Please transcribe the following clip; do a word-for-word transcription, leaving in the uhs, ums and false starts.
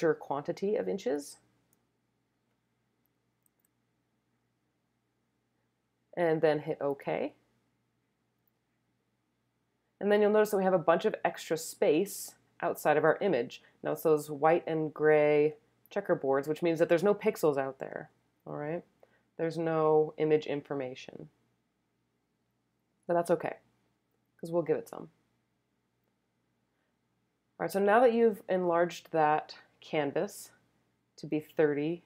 vector quantity of inches. And then hit OK. And then you'll notice that we have a bunch of extra space outside of our image. Now it's those white and gray checkerboards, which means that there's no pixels out there. All right? There's no image information. But that's okay, because we'll give it some. All right, so now that you've enlarged that canvas to be thirty